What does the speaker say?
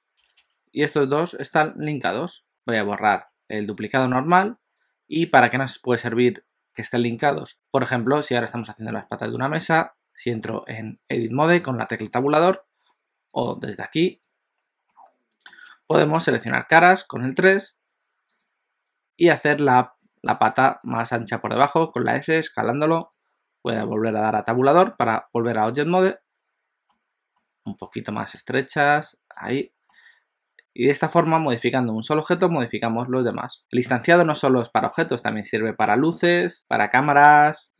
y estos dos están linkados. Voy a borrar el duplicado normal. ¿Y para qué nos puede servir que estén linkados? Por ejemplo, si ahora estamos haciendo las patas de una mesa, si entro en Edit Mode con la tecla tabulador o desde aquí, podemos seleccionar caras con el 3 y hacer la pata más ancha por debajo con la S, escalándolo. Voy a volver a dar a tabulador para volver a Object Mode. Un poquito más estrechas, ahí. Y de esta forma, modificando un solo objeto, modificamos los demás. El instanciado no solo es para objetos, también sirve para luces, para cámaras,